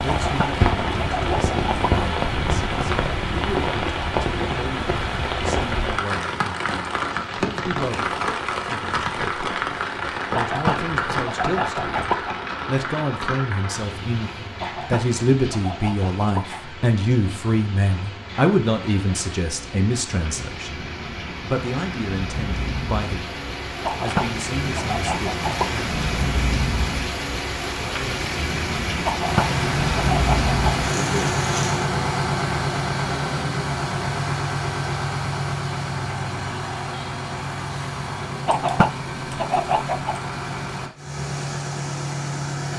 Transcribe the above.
Let God throne himself in you, that his liberty be your life, and you free men. I would not even suggest a mistranslation, but the idea intended by the has been seriously